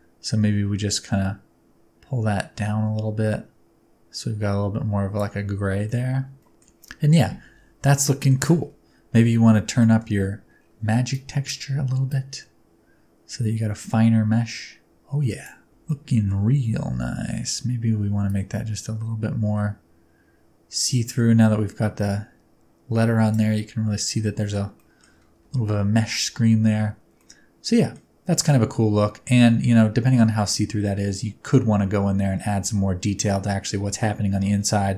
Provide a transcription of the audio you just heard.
So maybe we just kind of pull that down a little bit. So we've got a little bit more of like a gray there. And yeah, that's looking cool. Maybe you want to turn up your magic texture a little bit so that you got a finer mesh. Oh yeah, looking real nice. Maybe we want to make that just a little bit more see-through. Now that we've got the letter on there, you can really see that there's a little bit of a mesh screen there. So yeah, that's kind of a cool look. And you know, depending on how see-through that is, you could want to go in there and add some more detail to actually what's happening on the inside.